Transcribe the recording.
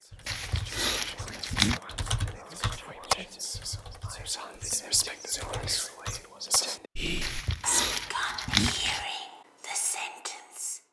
He can hearing the sentence.